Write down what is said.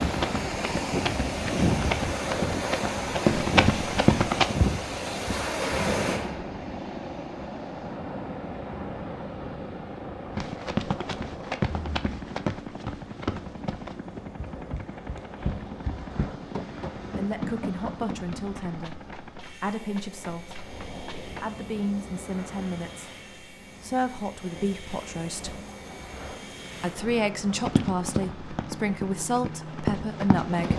Then let cook in hot butter until tender. Add a pinch of salt. Add the beans and simmer 10 minutes. Serve hot with a beef pot roast. Add 3 eggs and chopped parsley. Sprinkle with salt, pepper and nutmeg.